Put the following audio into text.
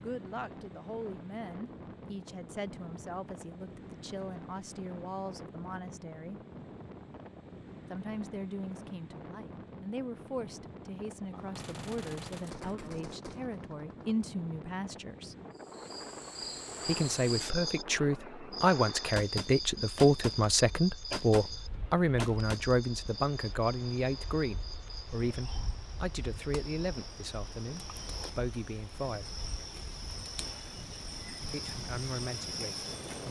Good luck to the holy men, each had said to himself as he looked at the chill and austere walls of the monastery. Sometimes their doings came to light, and they were forced to hasten across the borders of an outraged territory into new pastures. He can say with perfect truth, I once carried the ditch at the 4th of my second, or I remember when I drove into the bunker guarding the 8th green, or even I did a 3 at the 11th this afternoon, bogey being 5. It's unromantic race.